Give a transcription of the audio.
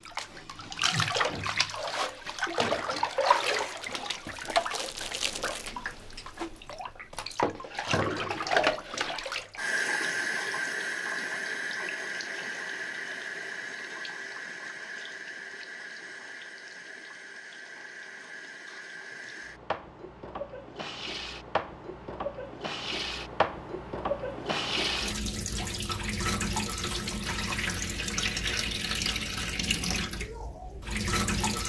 (no speech)